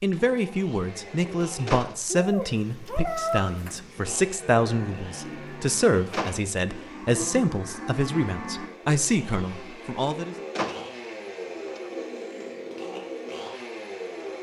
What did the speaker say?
In very few words, Nicholas bought 17 picked stallions for 6,000 rubles to serve, as he said, as samples of his remounts. I see, Colonel, from all that is...